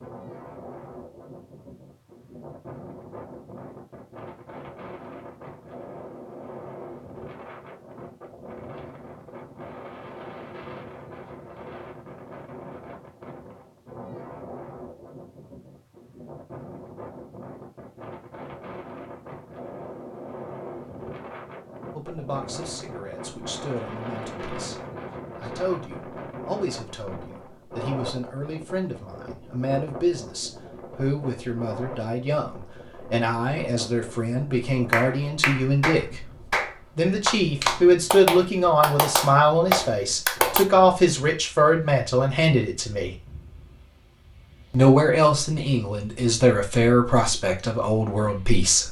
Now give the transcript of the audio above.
Opened a box of cigarettes which stood on the mantelpiece. I told you, always have told you, that he was an early friend of mine, a man of business, who, with your mother, died young, and I, as their friend, became guardian to you and Dick. Then the chief, who had stood looking on with a smile on his face, took off his rich furred mantle and handed it to me. Nowhere else in England is there a fairer prospect of old-world peace.